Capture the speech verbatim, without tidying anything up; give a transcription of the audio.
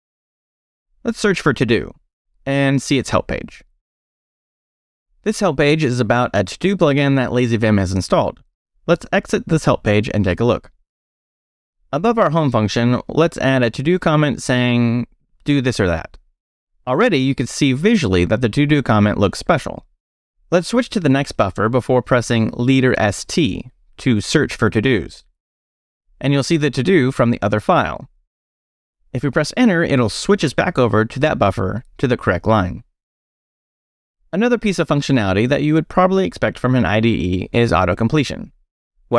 Let's search for To-Do and see its help page. This help page is about a To-Do plugin that LazyVim has installed. Let's exit this help page and take a look. Above our home function, let's add a To-Do comment saying, do this or that. Already, you can see visually that the To-Do comment looks special. Let's switch to the next buffer before pressing leader S T to search for to-dos. And you'll see the to-do from the other file. If we press enter, it'll switch us back over to that buffer to the correct line. Another piece of functionality that you would probably expect from an I D E is auto-completion.